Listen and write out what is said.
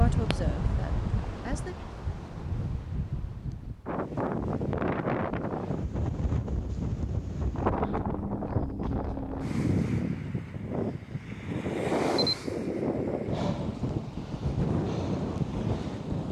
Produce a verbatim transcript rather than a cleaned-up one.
are to observe that as the